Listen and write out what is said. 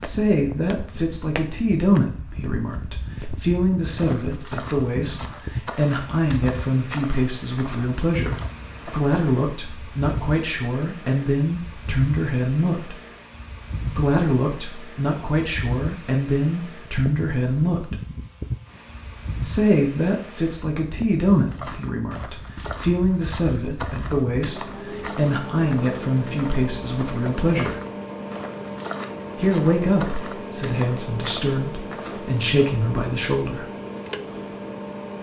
"Say, that fits like a T, don't it?" he remarked, feeling the set of it at the waist, and eyeing it from a few paces with real pleasure. The latter looked, not quite sure, and then turned her head and looked. "Say, that fits like a T, don't it?" he remarked, feeling the set of it at the waist, and eyeing it from a few paces with real pleasure. "Here, wake up," said Hansen, disturbed, and shaking her by the shoulder.